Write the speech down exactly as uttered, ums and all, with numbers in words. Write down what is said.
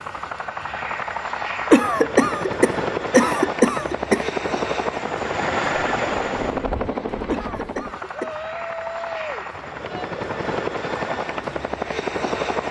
(no speech)